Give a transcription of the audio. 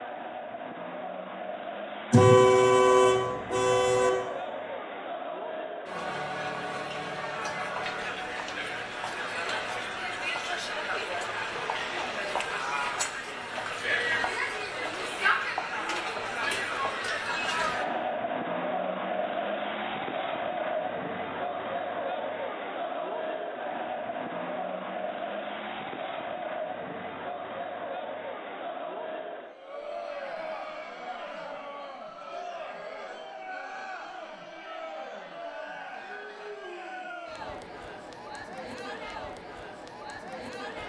(no speech)